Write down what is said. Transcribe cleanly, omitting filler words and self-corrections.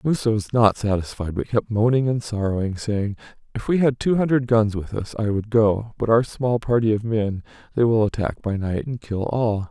Musa was not satisfied, but kept moaning and sorrowing, saying, "If we had 200 guns with us, I would go, but our small party of men they will attack by night and kill all."